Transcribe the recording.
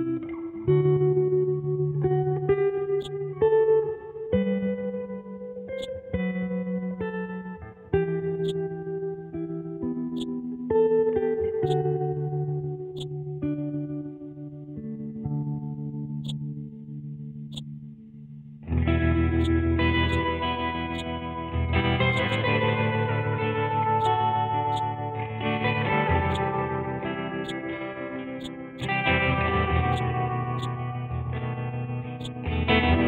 (no speech)